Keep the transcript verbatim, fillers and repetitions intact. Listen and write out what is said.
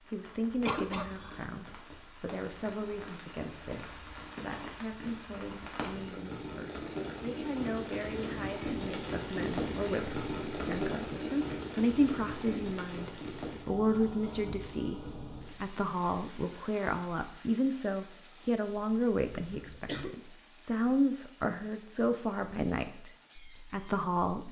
He was thinking of giving her a crown, but there were several reasons against it. That handsome coin remained in his purse. He had no very high opinion of men or women. John Carterson. If anything crosses your mind, a word with Mister Deci at the hall will clear all up. Even so, he had a longer wait than he expected. Sounds are heard so far by night. At the hall,